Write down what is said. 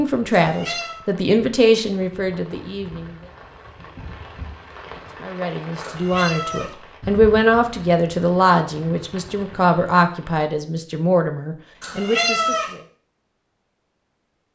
from Travis that the invitation referred to the evening my readiness to do honor to it, and we went off together to the lodging which Mr. Micawber occupied as Mr. Mortimer, and which was situated